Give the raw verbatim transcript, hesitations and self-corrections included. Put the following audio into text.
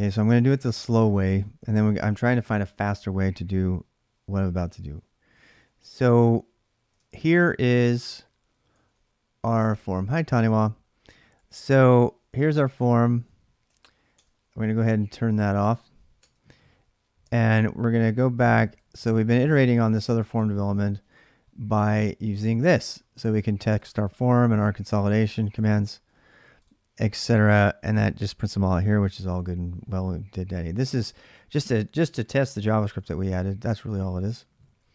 Okay, so I'm going to do it the slow way, and then we, I'm trying to find a faster way to do what I'm about to do. So here is our form. Hi, Taniwa. So here's our form. We're going to go ahead and turn that off. And we're going to go back. So we've been iterating on this other form development by using this. So we can text our form and our consolidation commands, et cetera, and that just prints them all out here, which is all good and well. We did that. This is just to just to test the JavaScript that we added. That's really all it is.